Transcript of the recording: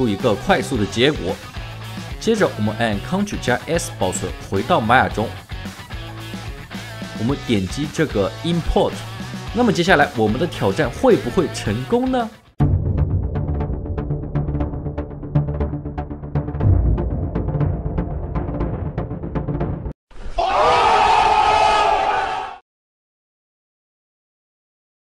出一个快速的结果。接着我们按 Ctrl 加 S 保存，回到玛雅中。我们点击这个 Import。那么接下来我们的挑战会不会成功呢？